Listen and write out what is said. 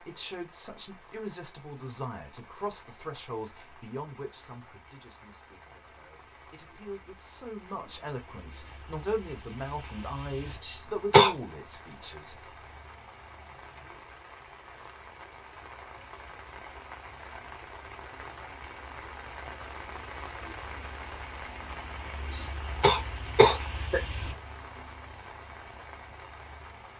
It showed such an irresistible desire to cross the threshold beyond which some prodigious mystery had occurred. It appealed with so much eloquence, not only of the mouth and eyes, but with all its features.